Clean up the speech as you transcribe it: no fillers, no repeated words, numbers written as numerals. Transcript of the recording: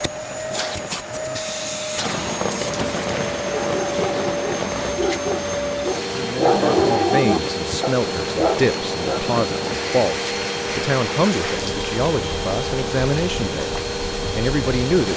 Veins and smelters and dips and deposits and faults. The town hummed with it in the geology class on examination day, and everybody knew that